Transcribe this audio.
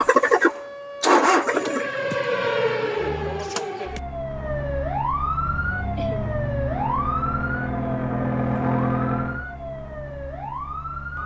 (no speech)